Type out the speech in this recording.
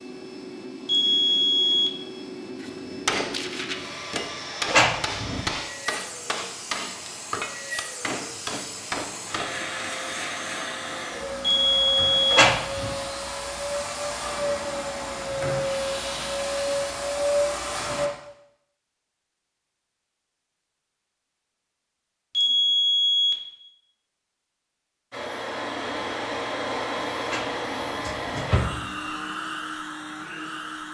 (no speech)